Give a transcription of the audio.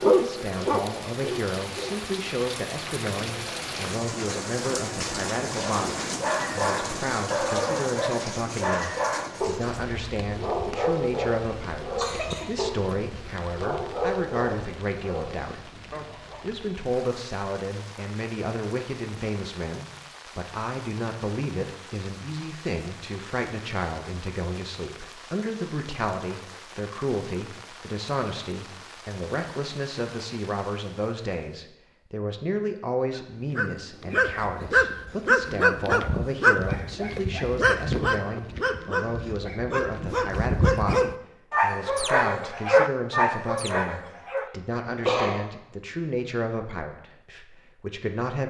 This downfall of a hero simply shows that Esquadron, although he was a member of the piratical body, and was proud to consider himself a buccaneer, did not understand the true nature of a pirate. This story, however, I regard with a great deal of doubt. It has been told of Saladin and many other wicked and famous men, but I do not believe it is an easy thing to frighten a child into going to sleep. Under the brutality, their cruelty, the dishonesty, and the recklessness of the sea robbers of those days, there was nearly always meanness and cowardice. But this downfall of a hero simply shows that Esquadron, although he was a member of the piratical body, and was proud to consider himself a buccaneer, did not understand the true nature of a pirate, which could not have